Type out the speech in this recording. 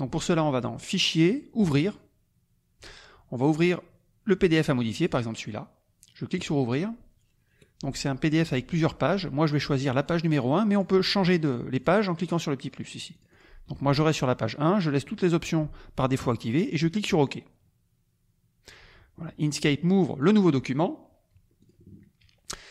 Donc pour cela, on va dans Fichier, Ouvrir. On va ouvrir le PDF à modifier, par exemple celui-là. Je clique sur Ouvrir. Donc c'est un PDF avec plusieurs pages. Moi je vais choisir la page numéro 1, mais on peut changer les pages en cliquant sur le petit plus ici. Donc moi je reste sur la page 1, je laisse toutes les options par défaut activées et je clique sur OK. Voilà. Inkscape m'ouvre le nouveau document.